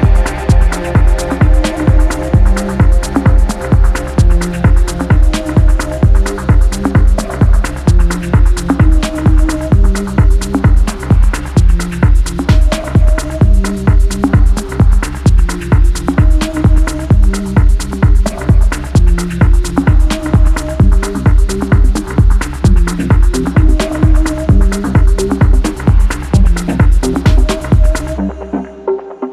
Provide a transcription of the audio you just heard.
(no speech)